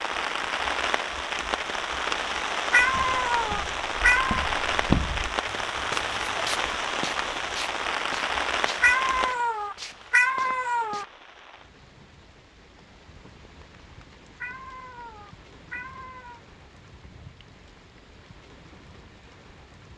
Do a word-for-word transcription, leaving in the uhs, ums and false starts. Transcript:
(no speech)